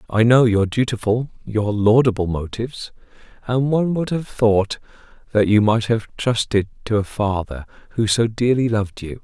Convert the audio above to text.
I know your dutiful, your laudable motives, and one would have thought that you might have trusted to a father who so dearly loved you.